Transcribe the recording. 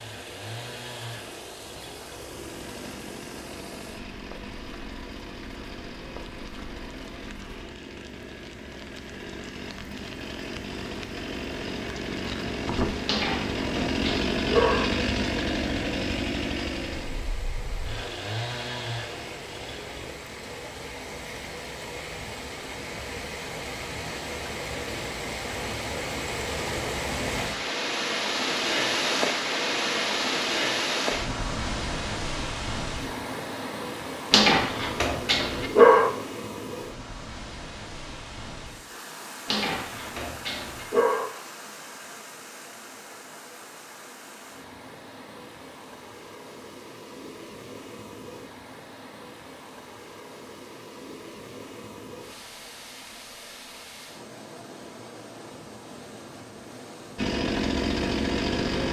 (no speech)